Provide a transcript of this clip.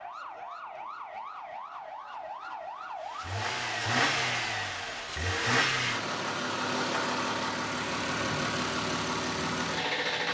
(no speech)